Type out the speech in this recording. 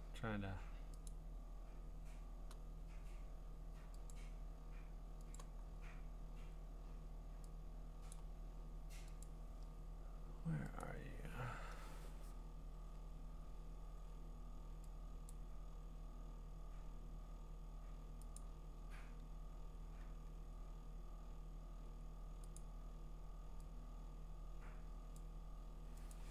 trying to where are you?